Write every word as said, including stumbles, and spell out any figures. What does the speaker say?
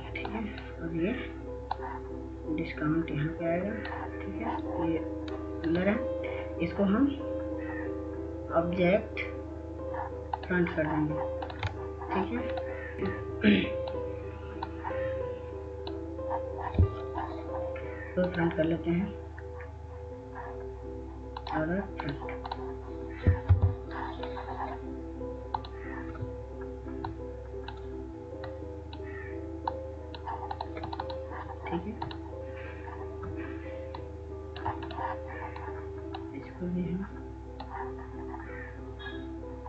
ठीक है। अब ये डिस्काउंट यहाँ पे आएगा, ठीक है। ये कलर है, इसको हम ऑब्जेक्ट फ्रंट कर देंगे, ठीक है। तो फ्रंट कर लेते हैं और फ्रंट। ठीक है, इसको भी हम